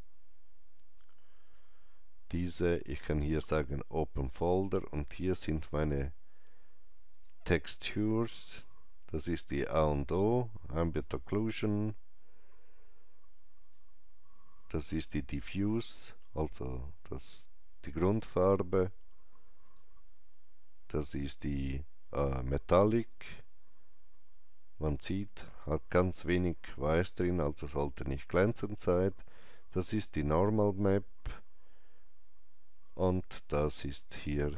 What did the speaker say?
Ich kann hier sagen Open Folder und hier sind meine Textures, das ist die A und O, Ambient Occlusion, das ist die Diffuse, also die Grundfarbe, das ist die Metallic, man sieht, hat ganz wenig Weiß drin, also sollte nicht glänzend sein, das ist die Normal Map und das ist hier